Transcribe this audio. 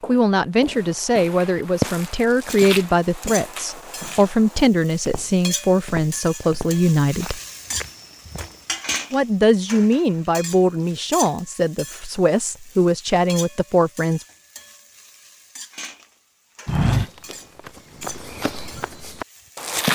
We will not venture to say whether it was from terror created by the threats, or from tenderness at seeing 4 friends so closely united. "What does you mean by beurre méchant?" said the Swiss, who was chatting with the 4 friends.